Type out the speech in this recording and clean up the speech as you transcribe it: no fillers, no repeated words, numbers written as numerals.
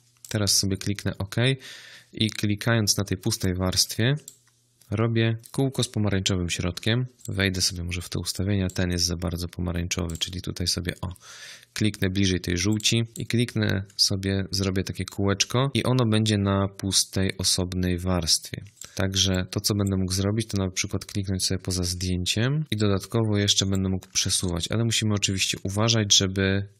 Teraz sobie kliknę OK i klikając na tej pustej warstwie robię kółko z pomarańczowym środkiem. Wejdę sobie może w te ustawienia, ten jest za bardzo pomarańczowy, czyli tutaj sobie kliknę bliżej tej żółci i kliknę sobie, zrobię takie kółeczko i ono będzie na pustej, osobnej warstwie. Także to, co będę mógł zrobić, to na przykład kliknąć sobie poza zdjęciem i dodatkowo jeszcze będę mógł przesuwać, ale musimy oczywiście uważać, żeby